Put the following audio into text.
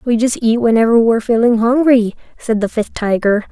"We just eat whenever we're feeling hungry," said the 5th tiger.